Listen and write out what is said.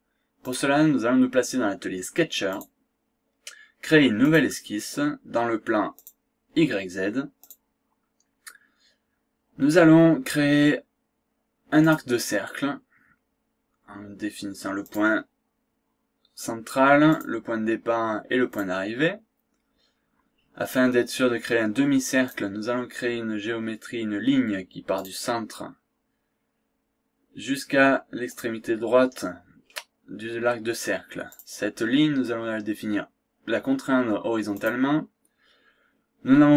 Pour cela, nous allons nous placer dans l'atelier Sketcher, créer une nouvelle esquisse dans le plan YZ. Nous allons créer un arc de cercle en définissant le point central, le point de départ et le point d'arrivée. Afin d'être sûr de créer un demi-cercle, nous allons créer une géométrie, une ligne qui part du centre jusqu'à l'extrémité droite de l'arc de cercle. Cette ligne, nous allons la définir, la contraindre horizontalement. Nous n'avons